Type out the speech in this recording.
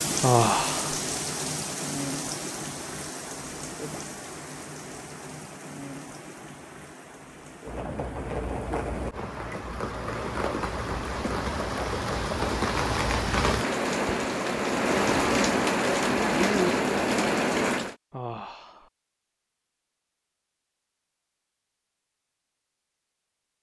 (no speech)